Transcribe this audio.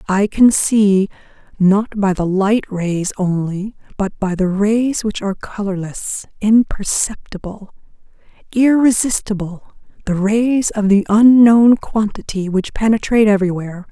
I can see not by the light rays only, but by the rays which are colorless, imperceptible, irresistible, the rays of the unknown quantity which penetrate everywhere,